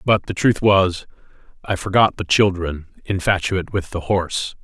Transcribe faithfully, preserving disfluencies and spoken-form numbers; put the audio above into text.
But the truth was, I forgot the children, infatuate with the horse.